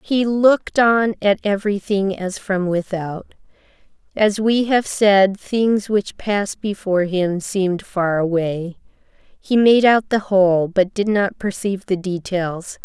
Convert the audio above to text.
He looked on at everything as from without. As we have said, things which passed before him seemed far away. He made out the whole, but did not perceive the details.